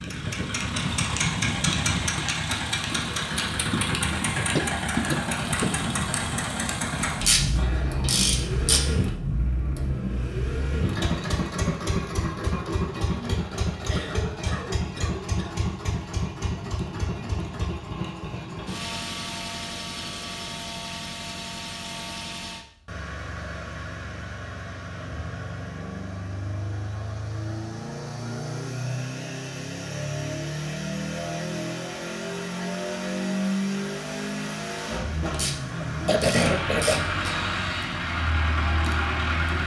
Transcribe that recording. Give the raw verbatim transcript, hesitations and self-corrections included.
Okay.